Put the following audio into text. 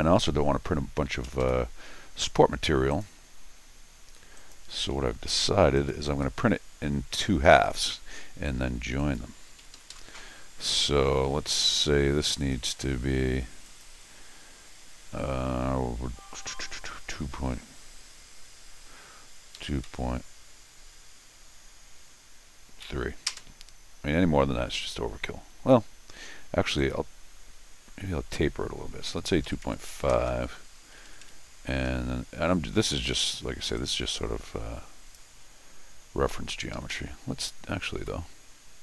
And I also don't want to print a bunch of support material. So what I've decided is I'm going to print it in 2 halves and then join them. So let's say this needs to be 2.2. I mean, any more than that is just overkill. Well, actually, maybe I'll taper it a little bit. So let's say 2.5, and this is just, like I say, this is just sort of reference geometry. Let's actually, though,